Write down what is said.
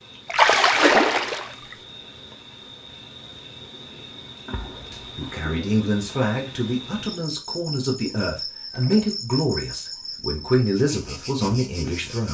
who carried England's flag to the uttermost corners of the earth and made it glorious when Queen Elizabeth was on the English throne.